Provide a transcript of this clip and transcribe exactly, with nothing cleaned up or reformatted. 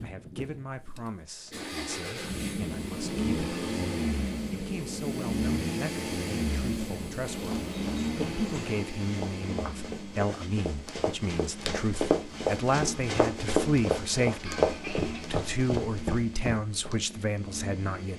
I have given my promise, he said, and I must keep it. It became so well known in Mecca for being truthful and trustworthy that people gave him the name of El Amin, which means the truthful. At last they had to flee for safety to two or three towns which the Vandals had not yet